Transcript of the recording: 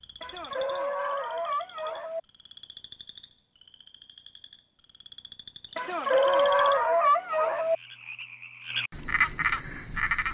(no speech)